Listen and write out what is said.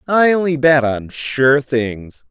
I only bet on sure things.